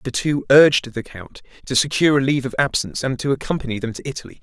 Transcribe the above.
The two urged the Count to secure a leave of absence and to accompany them to Italy.